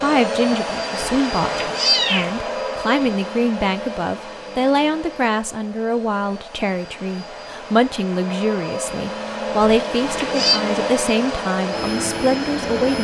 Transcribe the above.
5 gingerbread was soon bought, and, climbing the green bank above, they lay on the grass under a wild cherry tree, munching luxuriously, while they feasted their eyes at the same time on the splendors awaiting